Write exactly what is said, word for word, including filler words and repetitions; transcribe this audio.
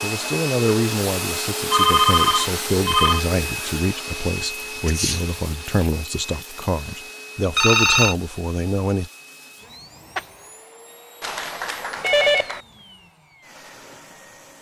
There was still another reason why the assistant superintendent was so filled with anxiety to reach a place where he could notify the terminals to stop the cars. They'll fill the tunnel before they know anything.